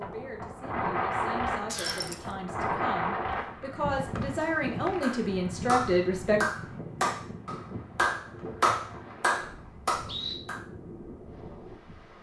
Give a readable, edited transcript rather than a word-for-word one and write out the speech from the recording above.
Bear to see you the same cycles of the times to come, because desiring only to be instructed respect.